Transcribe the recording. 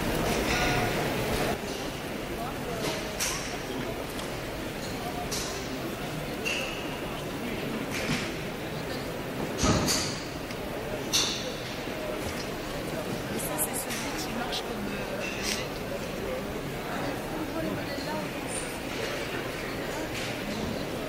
(no speech)